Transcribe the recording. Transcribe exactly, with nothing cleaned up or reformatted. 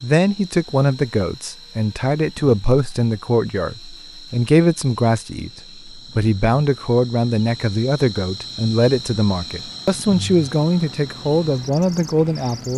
Then he took one of the goats and tied it to a post in the courtyard and gave it some grass to eat. But he bound a cord round the neck of the other goat and led it to the market. Just when she was going to take hold of one of the golden apples,